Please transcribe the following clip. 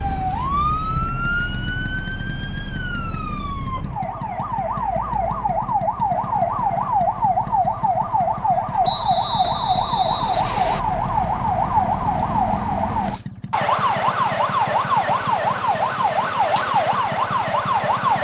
(no speech)